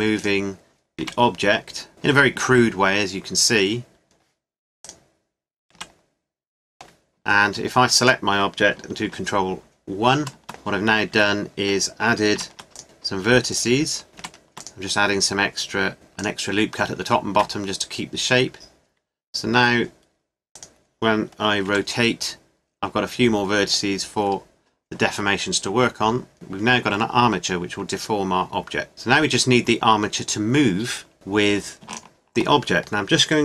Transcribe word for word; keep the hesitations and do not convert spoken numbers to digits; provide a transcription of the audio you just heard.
moving the object in a very crude way, as you can see. And if I select my object and do control one, what I've now done is added some vertices. I'm just adding some extra, an extra loop cut at the top and bottom just to keep the shape. So now when I rotate, I've got a few more vertices for the deformations to work on. We've now got an armature which will deform our object. So now we just need the armature to move with the object. Now I'm just going